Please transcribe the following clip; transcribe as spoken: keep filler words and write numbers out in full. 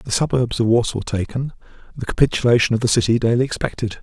The suburbs of Warsaw taken, the capitulation of the city daily expected.